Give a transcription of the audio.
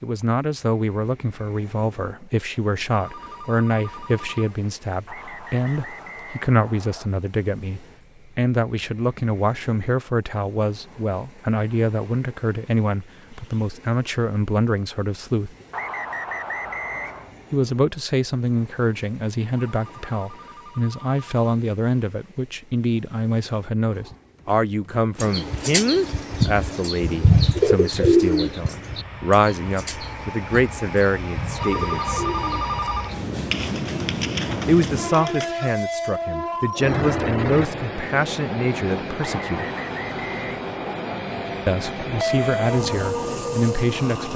It was not as though we were looking for a revolver if she were shot, or a knife if she had been stabbed, and he could not resist another dig at me. And that we should look in a washroom here for a towel was, well, an idea that wouldn't occur to anyone but the most amateur and blundering sort of sleuth. He was about to say something encouraging as he handed back the towel, and his eye fell on the other end of it, which, indeed, I myself had noticed. "Are you come from him?" asked the lady, so Mr. Steele went on, rising up with a great severity and stateliness. It was the softest hand that struck him, the gentlest and most compassionate nature that persecuted. Desk, receiver at his ear, an impatient expression